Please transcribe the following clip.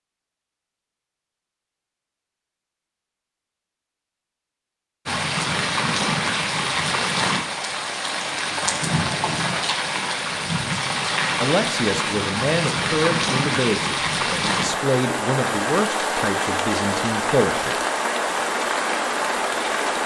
Alexius was a man of courage and ability, but he displayed one of the worst types of Byzantine character.